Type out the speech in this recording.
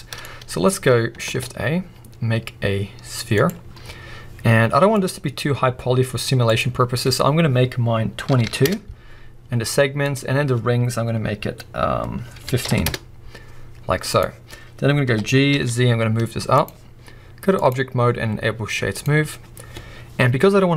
So let's go Shift A, make a sphere. And I don't want this to be too high poly for simulation purposes. So I'm going to make mine 22. And the segments and then the rings, I'm going to make it 15, like so. Then I'm going to go G, Z, I'm going to move this up. Go to object mode and enable shade smooth. And because I don't want